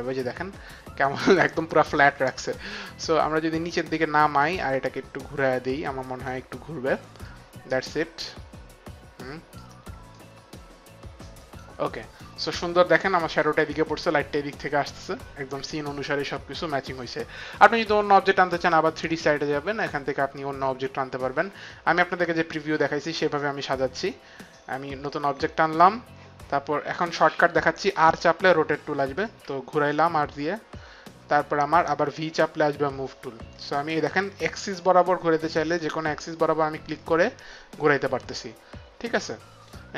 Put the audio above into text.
এই যে দেখেন কেমন একদম পুরো ফ্ল্যাট রাখছে। সো আমরা যদি নিচের দিকে নামাই আর এটাকে একটু ঘুরায় দিই, আমার মনে হয় একটু ঘুরবে। That's it. ওকে, সো সুন্দর দেখেন আমার শ্যাডোটা এদিকে পড়ছে, লাইটটা এদিক থেকে আসতেছে, একদম সিন অনুসারে সবকিছু ম্যাচিং হয়েছে। আপনি যদি অন্য অবজেক্ট আনতে চান আবার 3D সাইডে যাবেন, এখান থেকে আপনি অন্য অবজেক্ট আনতে পারবেন। আমি আপনাদেরকে যে প্রিভিউ দেখাইছি সেভাবে আমি সাজাচ্ছি। আমি নতুন অবজেক্ট আনলাম, তারপর এখন শর্টকাট দেখাচ্ছি, আর চাপলে রোটেট টুল আসবে, তো ঘুরাইলাম আর দিয়ে, তারপর আমার আবার ভি চাপলে আসবে মুভ টুল। সো আমি দেখেন অ্যাক্সিস বরাবর ঘুরাইতে চাইলে যে কোনো অ্যাক্সিস বরাবর আমি ক্লিক করে ঘুরাইতে পারতেছি, ঠিক আছে।